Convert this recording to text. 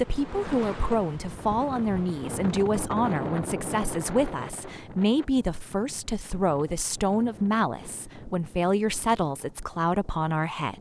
The people who are prone to fall on their knees and do us honor when success is with us may be the first to throw the stone of malice when failure settles its cloud upon our head.